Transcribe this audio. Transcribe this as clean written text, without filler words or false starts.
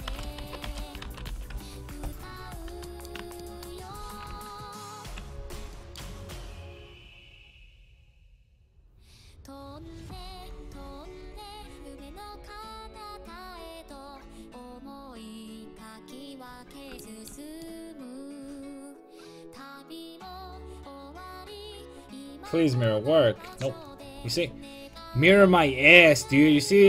Please, mirror, work. Nope. You see? Mirror my ass, dude. You see?